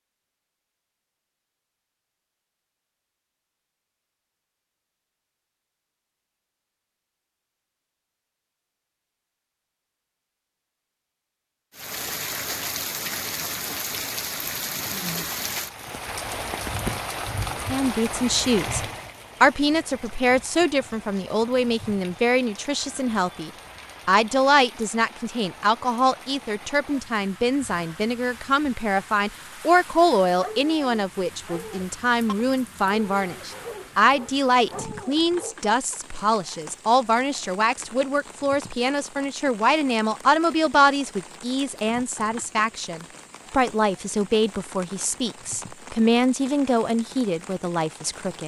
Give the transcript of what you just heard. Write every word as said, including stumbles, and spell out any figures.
Hand boots and shoes. Our peanuts are prepared so different from the old way, making them very nutritious and healthy. I-Delight does not contain alcohol, ether, turpentine, benzene, vinegar, common paraffine, or coal oil, any one of which will in time ruin fine varnish. I-Delight cleans, dusts, polishes all varnished or waxed woodwork, floors, pianos, furniture, white enamel, automobile bodies with ease and satisfaction. Bright Life is obeyed before he speaks. Commands even go unheeded where the life is crooked.